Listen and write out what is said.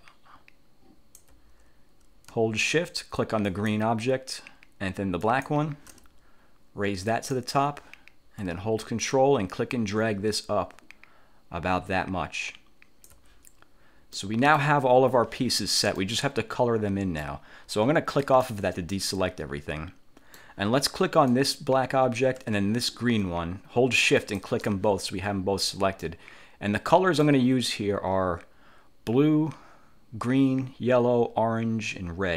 Hold Shift, click on the green object, and then the black one. Raise that to the top, and then hold Control and click and drag this up about that much. So we now have all of our pieces set. We just have to color them in now. So I'm going to click off of that to deselect everything. And let's click on this black object and then this green one. Hold Shift and click them both so we have them both selected. And the colors I'm going to use here are blue, green, yellow, orange, and red.